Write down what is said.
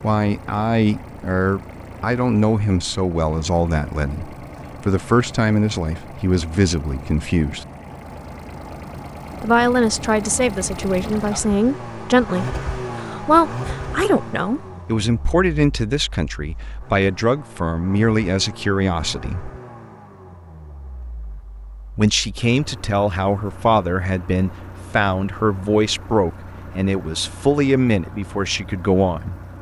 Why, I don't know him so well as all that, Lenny. For the first time in his life, he was visibly confused. The violinist tried to save the situation by saying, gently, "Well, I don't know." It was imported into this country by a drug firm merely as a curiosity. When she came to tell how her father had been found, her voice broke, and it was fully a minute before she could go on.